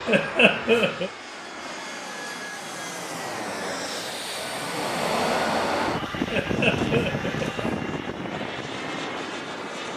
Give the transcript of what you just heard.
(no speech)